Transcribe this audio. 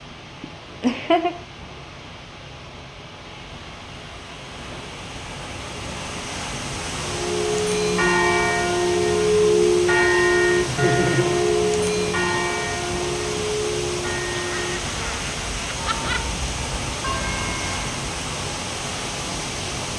(no speech)